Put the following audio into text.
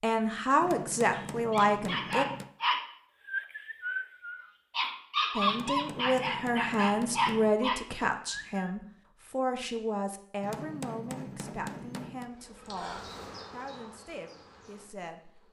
And how exactly like an egg? Standing with her hands ready to catch him, for she was every moment expecting him to fall. "Sergeant Steve," he said,